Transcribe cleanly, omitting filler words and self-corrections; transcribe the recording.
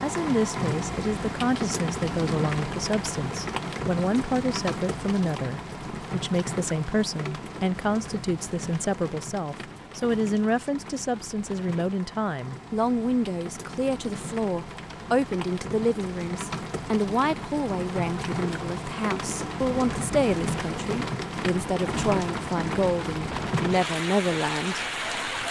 As in this case, it is the consciousness that goes along with the substance, when one part is separate from another, which makes the same person, and constitutes this inseparable self. So it is in reference to substances remote in time. Long windows, clear to the floor, opened into the living rooms, and a wide hallway ran through the middle of the house. We'll want to stay in this country, instead of trying to find gold in Never Never Land.